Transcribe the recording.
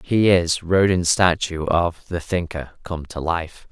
He is Rodin's statue of the thinker come to life.